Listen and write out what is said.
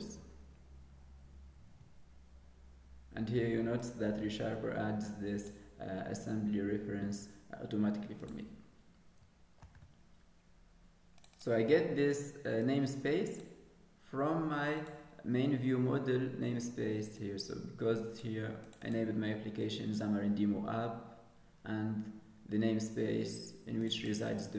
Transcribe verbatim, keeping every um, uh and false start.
And here you notice that ReSharper adds this uh, assembly reference automatically for me. So I get this uh, namespace from my main view model namespace here. So because here I enabled my application Xamarin Demo app, and the namespace in which resides the